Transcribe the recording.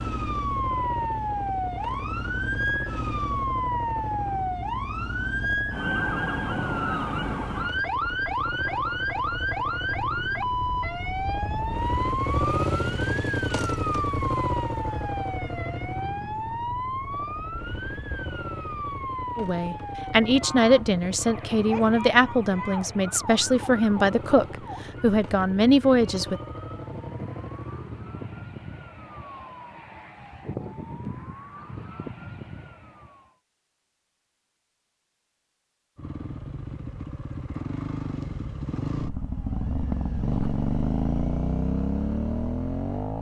Away, and each night at dinner sent Katie one of the apple dumplings made specially for him by the cook, who had gone many voyages with